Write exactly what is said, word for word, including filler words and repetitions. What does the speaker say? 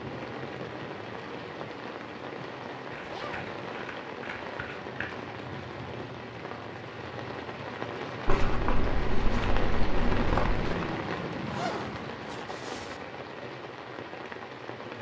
(no speech)